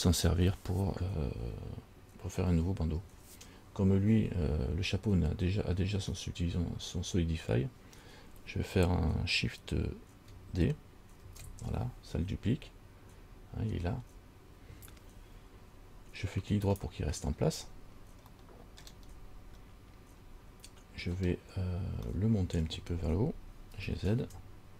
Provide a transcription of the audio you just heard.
s'en servir pour faire un nouveau bandeau. Comme lui, le chapeau a déjà son Solidify, je vais faire un Shift D, voilà, ça le duplique, hein, il est là. Je fais clic droit pour qu'il reste en place. Je vais le monter un petit peu vers le haut, GZ,